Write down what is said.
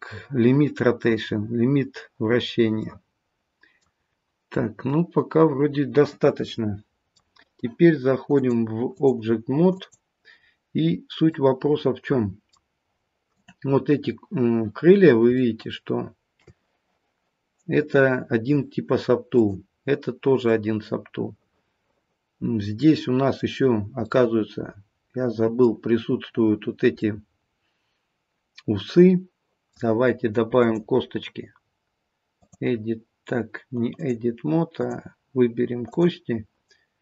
лимит rotation, лимит вращения. Так, ну пока вроде достаточно. Теперь заходим в Object Mode. И суть вопроса в чем? Вот эти крылья, вы видите, что это один типа Subtool. Это тоже один Subtool. Здесь у нас еще, оказывается, я забыл, присутствуют вот эти усы. Давайте добавим косточки. Edit, так, не Edit Mode, а выберем кости.